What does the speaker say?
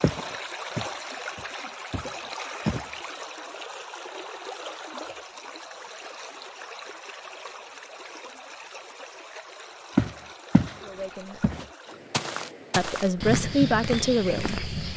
As briskly back into the room.